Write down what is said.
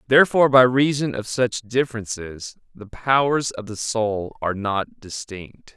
Therefore, by reason of such differences, the powers of the soul are not distinct.